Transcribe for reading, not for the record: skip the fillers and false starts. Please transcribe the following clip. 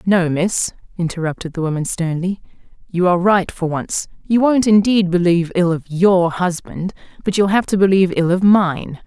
"No, miss," interrupted the woman sternly. "You are right for once. You won't indeed believe ill of your husband, but you'll have to believe ill of mine.